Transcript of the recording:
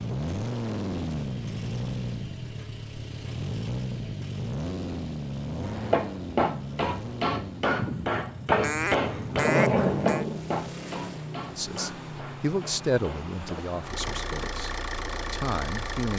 He looked steadily into the officer's face. Time, feeling